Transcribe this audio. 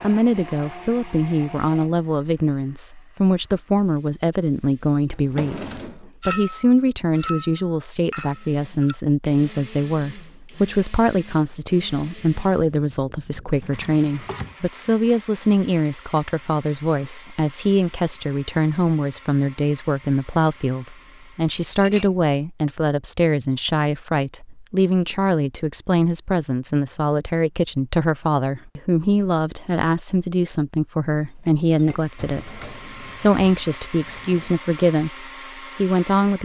A minute ago, Philip and he were on a level of ignorance, from which the former was evidently going to be raised. But he soon returned to his usual state of acquiescence in things as they were, which was partly constitutional and partly the result of his Quaker training. But Sylvia's listening ears caught her father's voice as he and Kester returned homewards from their day's work in the plough field, and she started away and fled upstairs in shy affright, leaving Charlie to explain his presence in the solitary kitchen to her father, whom he loved, had asked him to do something for her, and he had neglected it. So anxious to be excused and forgiven, he went on with